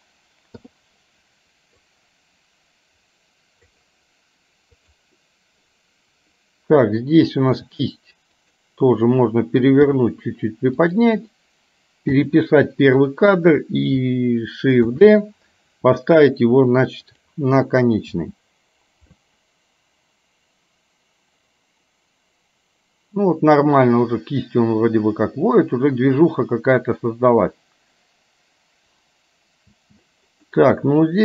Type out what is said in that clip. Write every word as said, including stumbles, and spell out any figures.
Так, здесь у нас кисть тоже можно перевернуть, чуть-чуть приподнять, переписать первый кадр и Shift D поставить его, значит, на конечный. Ну вот нормально, уже кистью он вроде бы как водит, уже движуха какая-то создалась. Так, ну здесь